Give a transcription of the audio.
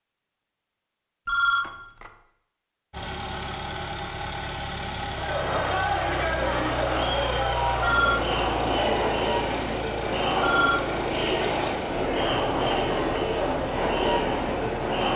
(no speech)